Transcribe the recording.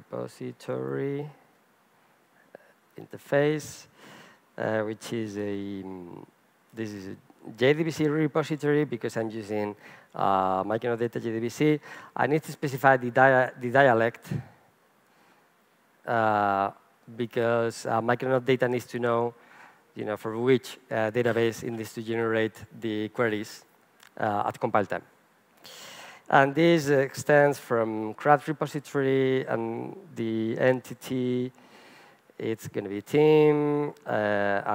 repository interface, which is this is a JDBC repository because I'm using Micronaut Data JDBC. I need to specify the dialect because Micronaut Data needs to know, for which database it needs to generate the queries at compile time. And this extends from CRUD repository, and the entity, it's going to be team.